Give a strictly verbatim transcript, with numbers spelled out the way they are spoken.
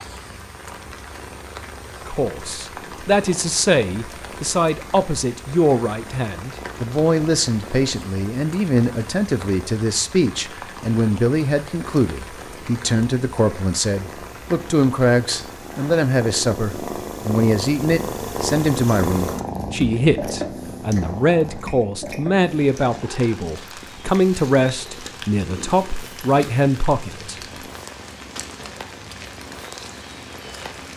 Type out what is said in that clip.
Course. That is to say, the side opposite your right hand. The boy listened patiently and even attentively to this speech, and when Billy had concluded, he turned to the corporal and said, "Look to him, Craggs, and let him have his supper, and when he has eaten it, send him to my room." She hit, and the red coursed madly about the table, coming to rest near the top right-hand pocket.